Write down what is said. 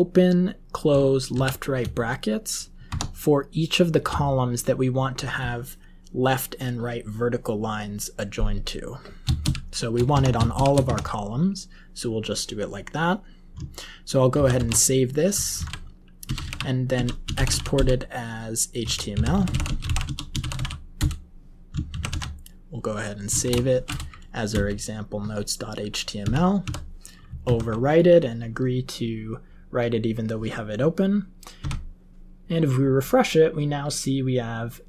open, close, left, right brackets for each of the columns that we want to have left and right vertical lines adjoined to. So we want it on all of our columns, so we'll just do it like that. So I'll go ahead and save this and then export it as HTML. We'll go ahead and save it as our example notes.html, overwrite it and agree to write it even though we have it open. And if we refresh it, we now see we have